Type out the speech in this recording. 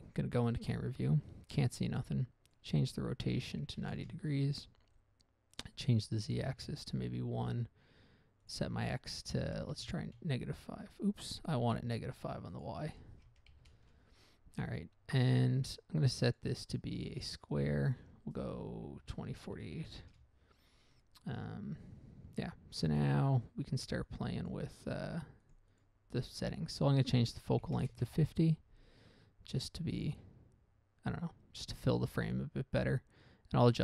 going to go into camera view. Can't see nothing. Change the rotation to 90 degrees. Change the z-axis to maybe 1. Set my x to, let's try -5. Oops, I want it -5 on the y. All right, and I'm going to set this to be a square. We'll go 2048. Yeah, so now we can start playing with the settings. So I'm going to change the focal length to 50, just to be, I don't know, just to fill the frame a bit better. And I'll adjust